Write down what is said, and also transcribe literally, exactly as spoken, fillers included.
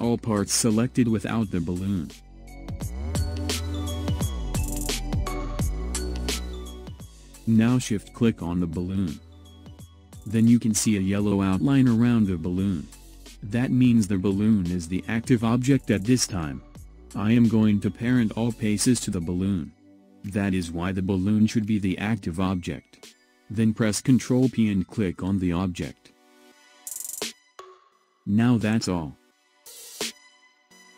All parts selected without the balloon. Now shift-click on the balloon. Then you can see a yellow outline around the balloon. That means the balloon is the active object at this time. I am going to parent all paces to the balloon. That is why the balloon should be the active object. Then press control P and click on the object. Now that's all.